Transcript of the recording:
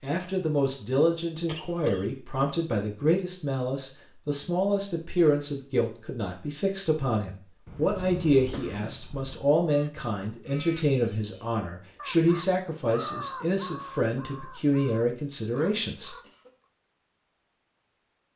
After the most diligent inquiry, prompted by the greatest malice, the smallest appearance of guilt could not be fixed upon him. What idea, he asked, must all mankind entertain of his honor, should he sacrifice his innocent friend to pecuniary considerations?